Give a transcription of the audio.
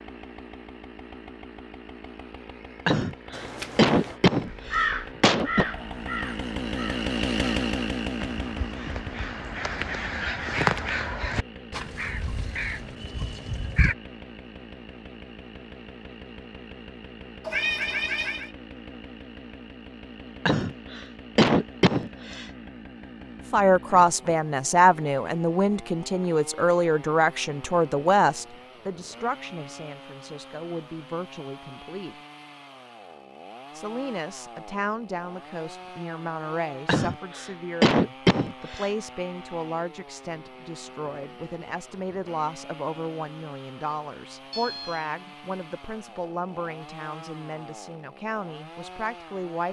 Fire cross Van Ness Avenue and the wind continue its earlier direction toward the west, the destruction of San Francisco would be virtually complete. Salinas, a town down the coast near Monterey, suffered severely, the place being to a large extent destroyed with an estimated loss of over $1 million. Fort Bragg, one of the principal lumbering towns in Mendocino County, was practically wiped